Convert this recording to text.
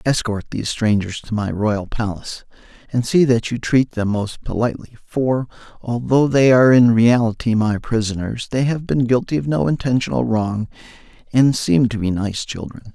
Escort these strangers to my royal palace, and see that you treat them most politely, for, although they are in reality my prisoners, they have been guilty of no intentional wrong, and seem to be nice children.